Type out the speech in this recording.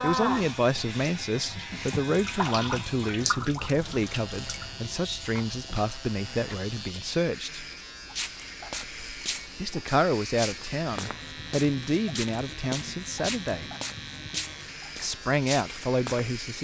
It was on the advice of Mansus that the road from London to Lewes had been carefully covered, and such streams as passed beneath that road had been searched. Mr. Currer was out of town, had indeed been out of town since Saturday. He sprang out, followed by his assistant.